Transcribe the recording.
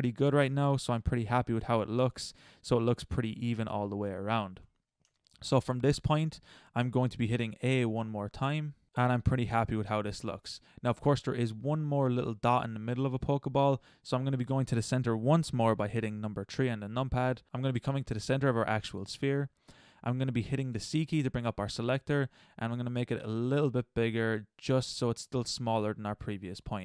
pretty good right now, so I'm pretty happy with how it looks. So it looks pretty even all the way around. So from this point, I'm going to be hitting A one more time, and I'm pretty happy with how this looks. Now, of course, there is one more little dot in the middle of a Pokeball, so I'm going to be going to the center once more by hitting number 3 on the numpad. I'm going to be coming to the center of our actual sphere. I'm going to be hitting the C key to bring up our selector, and I'm going to make it a little bit bigger just so it's still smaller than our previous point.